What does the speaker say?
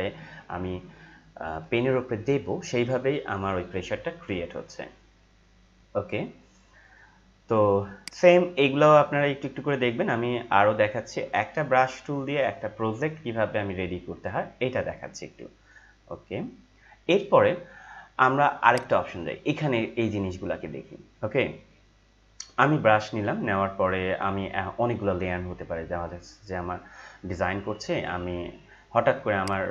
আমি পেনের উপরে দেব সেইভাবেই আমার ওই প্রেসারটা ক্রিয়েট হচ্ছে। ওকে, তো সেম এইগুলোও আপনারা একটু একটু করে দেখবেন। আমি আরও দেখাচ্ছি একটা ব্রাশ টুল দিয়ে একটা প্রজেক্ট কিভাবে আমি রেডি করতে হয় এটা দেখাচ্ছি একটু। ওকে, এরপরে আমরা আরেকটা অপশন যাই, এখানে এই জিনিসগুলোকে দেখি। ওকে, আমি ব্রাশ নিলাম, নেওয়ার পরে আমি অনেকগুলো লেয়ার হতে পারে, দেখা যাচ্ছে যে আমার ডিজাইন করছে, আমি হঠাৎ করে আমার